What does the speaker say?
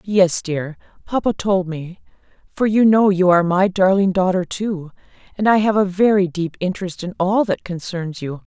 "Yes, dear, Papa told me, for you know you are my darling daughter too, and I have a very deep interest in all that concerns you.